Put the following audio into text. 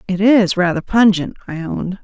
It is rather pungent, I owned.